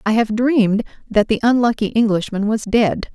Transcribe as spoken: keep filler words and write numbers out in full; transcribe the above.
I have dreamed that the unlucky Englishman was dead.